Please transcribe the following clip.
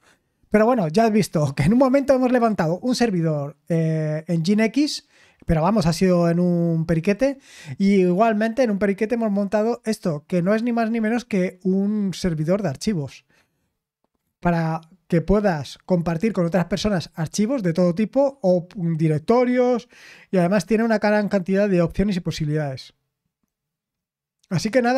Pero bueno, ya has visto que en un momento hemos levantado un servidor en NGINX, pero vamos, ha sido en un periquete. Y igualmente en un periquete hemos montado esto, que no es ni más ni menos que un servidor de archivos. Para que puedas compartir con otras personas archivos de todo tipo o directorios. Y además tiene una gran cantidad de opciones y posibilidades. Así que nada.